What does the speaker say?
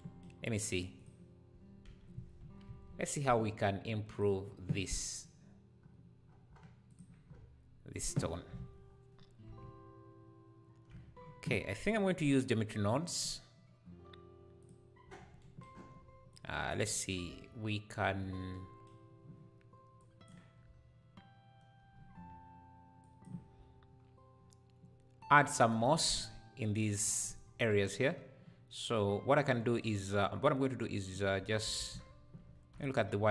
Let me see. Let's see how we can improve this tone. Okay, I think I'm going to use geometry nodes. Let's see, we can add some moss in these areas here. So what I can do is what I'm going to do is just look at the